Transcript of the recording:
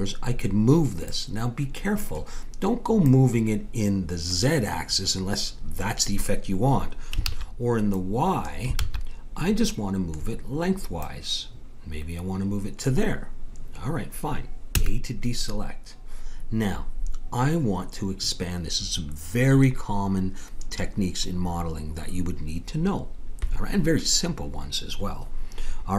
I could move this. Now be careful. Don't go moving it in the Z-axis unless that's the effect you want. Or in the Y, I just want to move it lengthwise. Maybe I want to move it to there. All right, fine. A to deselect. Now, I want to expand this. This is some very common techniques in modeling that you would need to know. All right, and very simple ones as well.